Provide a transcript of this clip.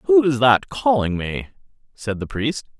"Who is that calling me?" said the priest.